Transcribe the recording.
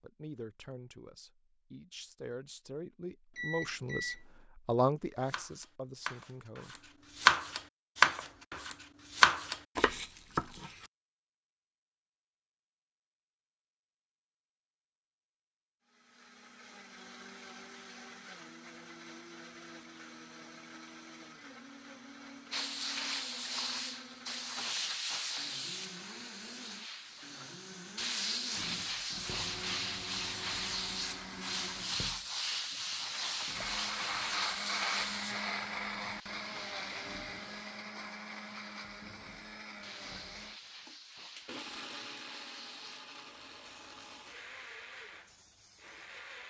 but neither turned to us. Each stared straightly, motionless, along the axis of the sinking cone.